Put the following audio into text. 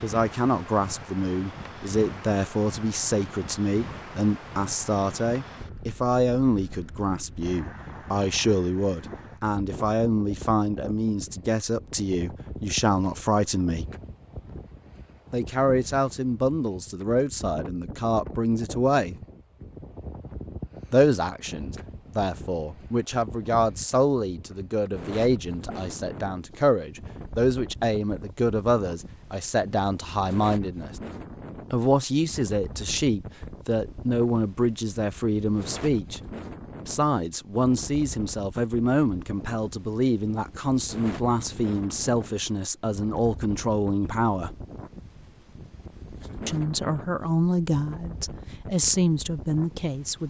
because I cannot grasp the moon. Is it therefore to be sacred to me? And Astarte, if I only could grasp you, I surely would, and if I only find a means to get up to you, you shall not frighten me. They carry it out in bundles to the roadside, and the cart brings it away. Those actions, therefore, which have regard solely to the good of the agent, I set down to courage. Those which aim at the good of others, I set down to high-mindedness. Of what use is it to sheep that no one abridges their freedom of speech? Besides, one sees himself every moment compelled to believe in that constantly blasphemed selfishness as an all-controlling power. Are her only guides, as seems to have been the case with